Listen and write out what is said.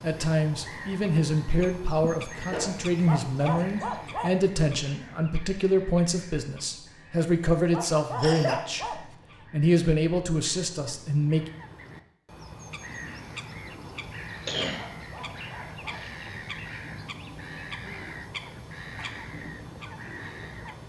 At times, even his impaired power of concentrating his memory and attention on particular points of business has recovered itself very much, and he has been able to assist us in making